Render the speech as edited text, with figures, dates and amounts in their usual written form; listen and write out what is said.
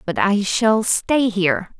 but I shall stay here.